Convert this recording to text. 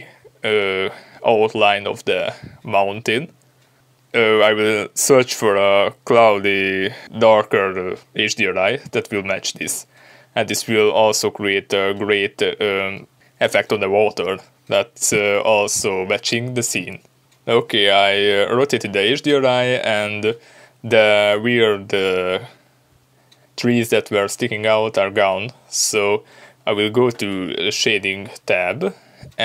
outline of the mountain. I will search for a cloudy, darker HDRI that will match this. And this will also create a great effect on the water that's also matching the scene. Okay, I rotated the HDRI and the weird trees that were sticking out are gone. So I will go to the shading tab